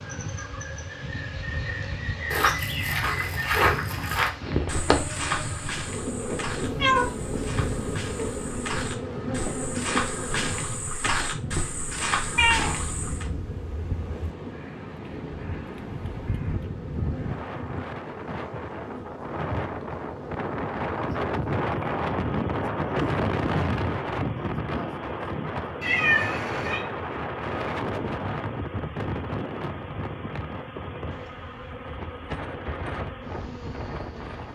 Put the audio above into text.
(no speech)